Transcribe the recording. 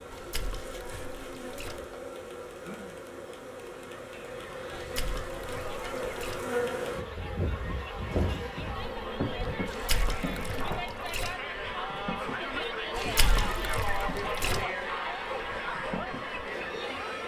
(no speech)